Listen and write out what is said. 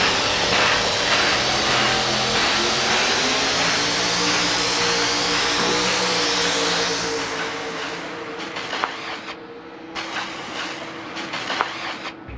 (no speech)